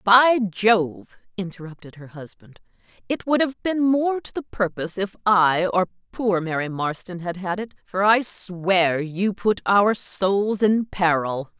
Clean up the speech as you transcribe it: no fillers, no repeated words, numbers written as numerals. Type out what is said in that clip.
"By Jove," interrupted her husband, "it would have been more to the purpose if I or poor Mary Marston had had it, for I swear you put our souls in peril."